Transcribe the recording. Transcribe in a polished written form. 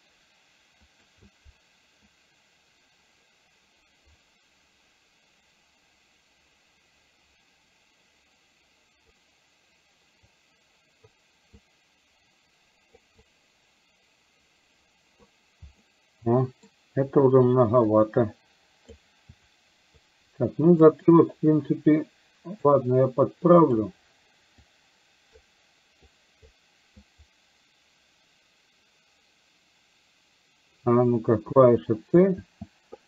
Это уже многовато. Так, ну затылок, в принципе, ладно, я подправлю. А ну-ка, клавиша Т.